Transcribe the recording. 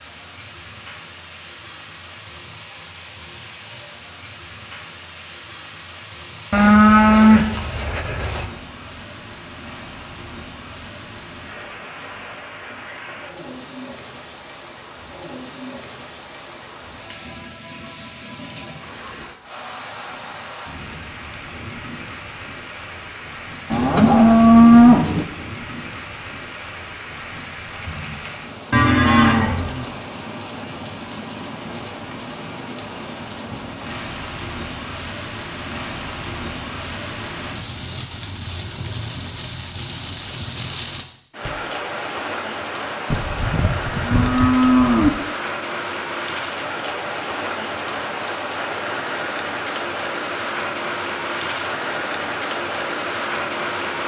(no speech)